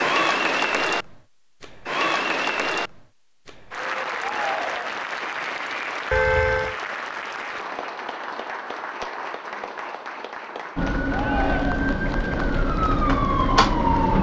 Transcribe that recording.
(no speech)